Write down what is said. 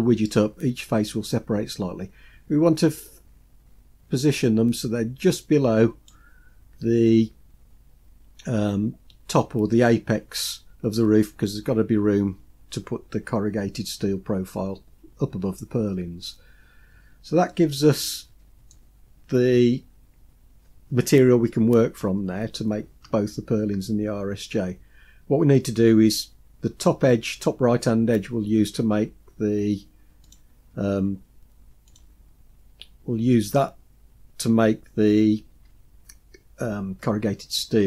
widget up, each face will separate slightly. We want to position them so they're just below the top or the apex of the roof, because there's got to be room to put the corrugated steel profile up above the purlins. So that gives us the material we can work from there to make both the purlins and the RSJ. What we need to do is the top edge, top right hand edge, we'll use to make the we'll use that to make the corrugated steel.